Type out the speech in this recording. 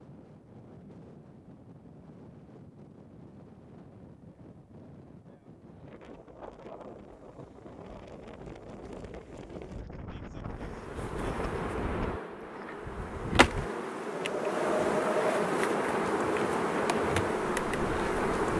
(no speech)